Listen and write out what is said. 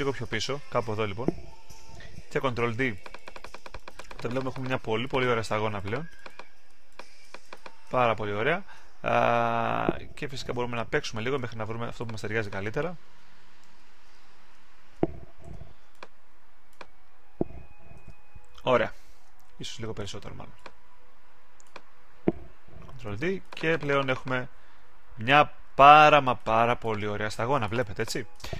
λίγο πιο πίσω, κάπου εδώ λοιπόν. Και Ctrl D. Το βλέπουμε έχουμε μια πολύ ωραία σταγόνα πλέον. Πάρα πολύ ωραία. Και φυσικά μπορούμε να παίξουμε λίγο μέχρι να βρούμε αυτό που μας ταιριάζει καλύτερα. Ωραία. Ίσως λίγο περισσότερο μάλλον. Ctrl D και πλέον έχουμε μια πάρα πολύ ωραία σταγόνα, βλέπετε έτσι.